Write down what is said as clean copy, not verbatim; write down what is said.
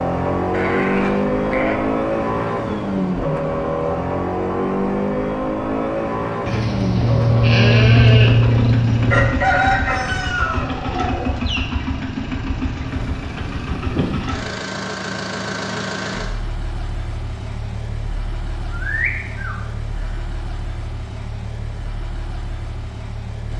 (no speech)